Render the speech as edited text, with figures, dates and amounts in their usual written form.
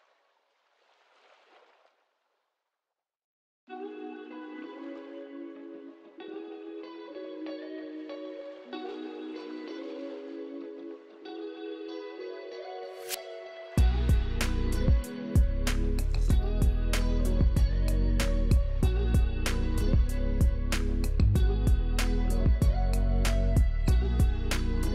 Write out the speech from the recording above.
(no speech)